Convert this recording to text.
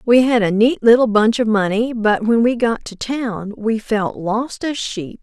We had a neat little bunch of money, but when we got to town, we felt lost as sheep.